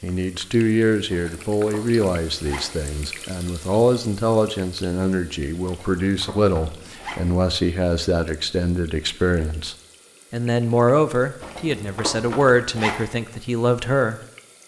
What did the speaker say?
He needs 2 years here to fully realize these things, and with all his intelligence and energy will produce little unless he has that extended experience. And then, moreover, he had never said a word to make her think that he loved her.